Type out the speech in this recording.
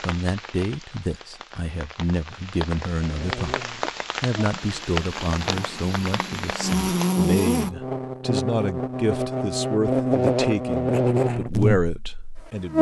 From that day to this I have never given her another thought. I have not bestowed upon her so much as a seed. Nay, 'tis not a gift that's worth the taking, but wear it, and it